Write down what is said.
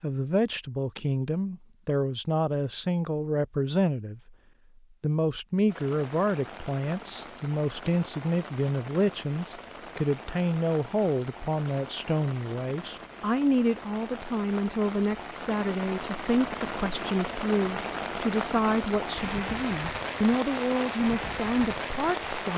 Of the vegetable kingdom there was not a single representative. The most meager of Arctic plants, the most insignificant of lichens, could obtain no hold upon that stony waste. I needed all the time until the next Saturday to think the question through, to decide what should be done. In all the world you must stand apart from